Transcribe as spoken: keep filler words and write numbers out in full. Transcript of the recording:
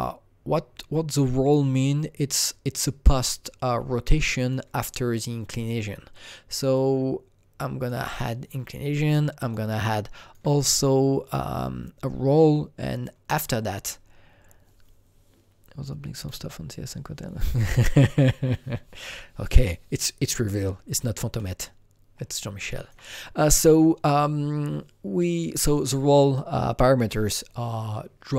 Uh, what what the roll mean? It's it's a post uh, rotation after the inclination. So I'm gonna add inclination. I'm gonna add also um, a roll, and after that, I was uploading some stuff on C S and content. Okay, it's it's reveal. It's not Fantomet. It's Jean-Michel. Uh, so um, we so the roll uh, parameters are